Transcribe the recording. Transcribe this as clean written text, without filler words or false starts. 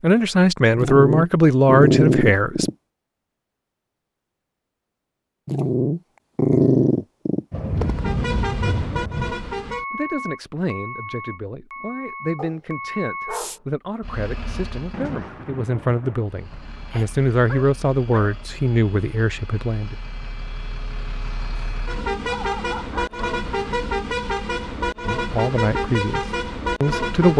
An undersized man with a remarkably large head of hair is but that doesn't explain, objected Billy, why they've been content with an autocratic system of government. It was in front of the building, and as soon as our hero saw the words, he knew where the airship had landed. All the night previous to the